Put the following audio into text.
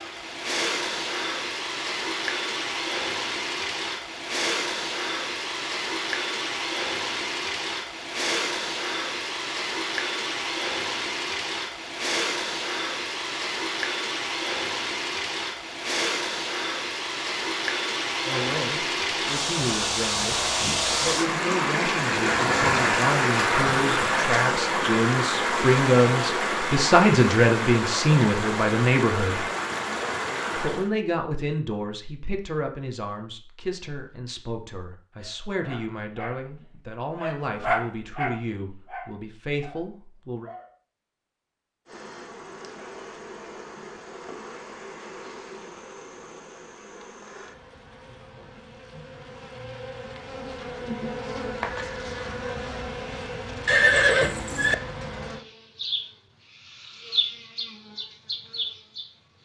Spring guns, besides a dread of being seen with her by the neighborhood. But when they got within doors, he picked her up in his arms, kissed her, and spoke to her. "I swear to you, my darling, that all my life I will be true to you, will be faithful, will..."